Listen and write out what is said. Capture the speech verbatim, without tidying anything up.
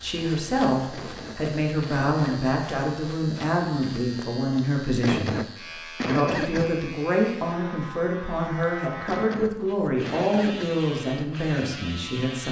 She herself had made her bow and backed out of the room admirably for one in her position, and ought to feel that the great honor conferred upon her had covered with glory all the ills and embarrassments she had suffered.